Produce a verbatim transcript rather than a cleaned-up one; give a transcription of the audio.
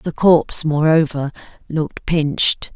The corpse, moreover, looked pinched.